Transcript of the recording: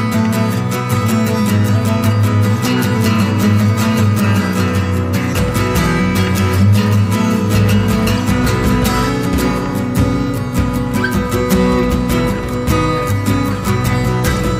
(no speech)